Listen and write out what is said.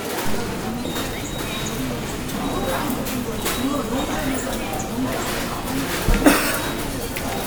(no speech)